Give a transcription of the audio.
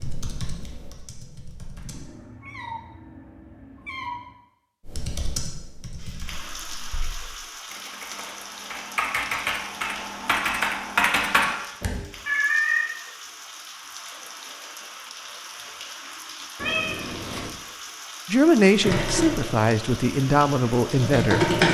Germination sympathized with the indomitable inventor.